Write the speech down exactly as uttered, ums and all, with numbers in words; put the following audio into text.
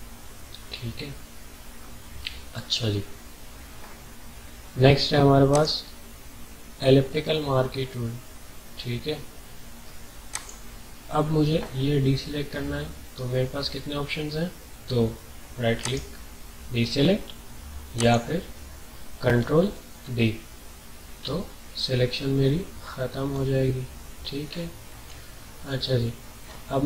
ठीक है, अच्छा जी। नेक्स्ट है हमारे पास एलिप्टिकल मार्की टूल। ठीक है, अब मुझे ये डीसिलेक्ट करना है, तो मेरे पास कितने ऑप्शंस हैं, तो राइट क्लिक डीसिलेक्ट या फिर कंट्रोल डी, तो सिलेक्शन मेरी ख़त्म हो जाएगी। ठीक है, अच्छा जी।